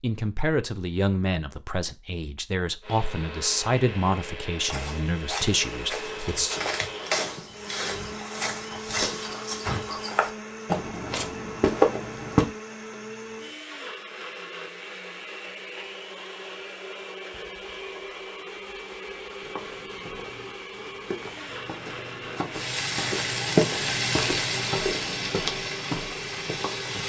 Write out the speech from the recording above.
In comparatively young men of the present age, there is often a decided modification of the nervous tissues